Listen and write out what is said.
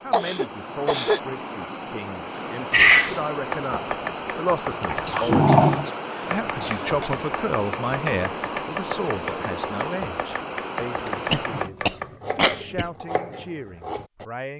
How many deformed creatures, kings, emperors, should I reckon up? Philosophers, orators. How could you chop off a curl of my hair with a sword that has no edge? Beetles, cheered. Stood shouting and cheering, praying